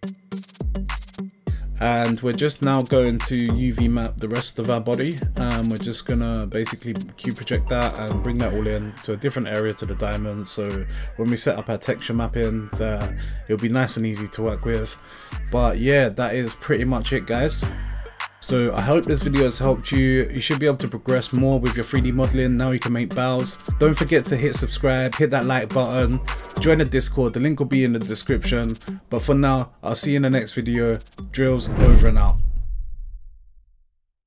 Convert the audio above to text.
And we're just now going to UV map the rest of our body. We're just gonna basically Q project that and bring that all in to a different area to the diamond. So when we set up our texture mapping, that it'll be nice and easy to work with. But yeah, that is pretty much it, guys. So I hope this video has helped you. You should be able to progress more with your 3D modeling. Now you can make bows. Don't forget to hit subscribe, hit that like button, join the Discord. The link will be in the description. But for now, I'll see you in the next video. Drills over and out.